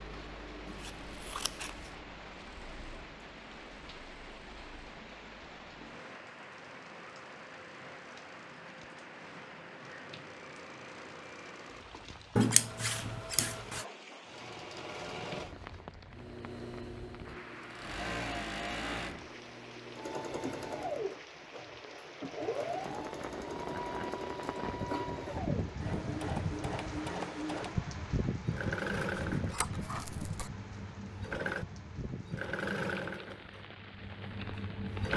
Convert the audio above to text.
(no speech)